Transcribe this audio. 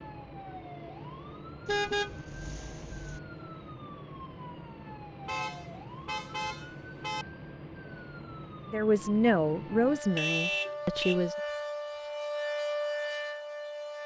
There was no Rosemary. She was